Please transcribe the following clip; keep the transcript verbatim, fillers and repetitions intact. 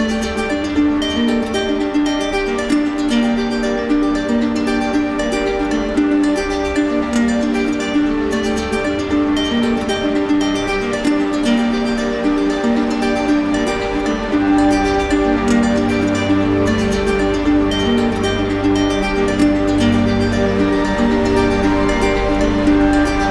(no speech)